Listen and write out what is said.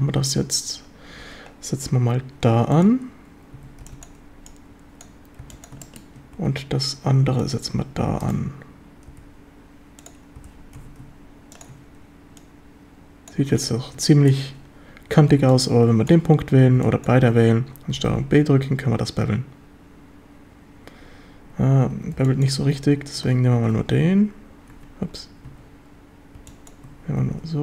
Machen wir das jetzt. Setzen wir mal da an. Und das andere setzen wir da an. Sieht jetzt auch ziemlich kantig aus, aber wenn wir den Punkt wählen oder beide wählen und STRG B drücken, können wir das beveln. Bevelt nicht so richtig, deswegen nehmen wir mal nur den. Ups. Nehmen wir nur so.